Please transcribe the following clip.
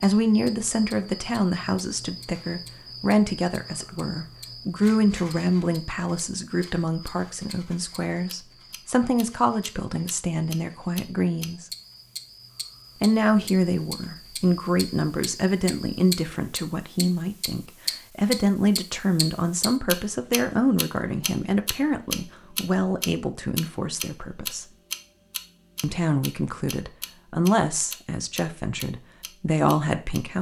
As we neared the center of the town, the houses stood thicker, ran together, as it were, grew into rambling palaces grouped among parks and open squares, something as college buildings stand in their quiet greens. And now here they were, in great numbers, evidently indifferent to what he might think, evidently determined on some purpose of their own regarding him, and apparently well able to enforce their purpose. In town, we concluded, unless, as Jeff ventured, they all had pink houses.